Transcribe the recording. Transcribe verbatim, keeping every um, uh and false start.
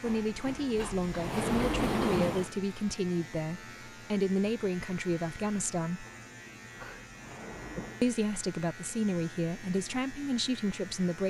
For nearly twenty years longer, his military career was to be continued there, and in the neighboring country of Afghanistan. Enthusiastic about the scenery here and his tramping and shooting trips in the